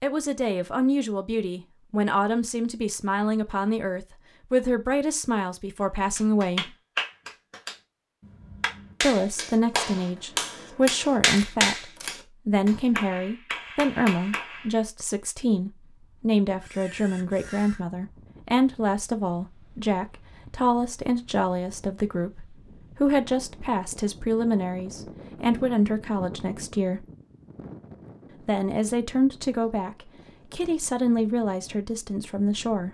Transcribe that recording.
It was a day of unusual beauty, when autumn seemed to be smiling upon the earth with her brightest smiles before passing away. Phyllis, the next in age, was short and fat. Then came Harry, then Irma, just 16, named after a German great-grandmother, and last of all, Jack, tallest and jolliest of the group, who had just passed his preliminaries and would enter college next year. Then, as they turned to go back, Kitty suddenly realized her distance from the shore.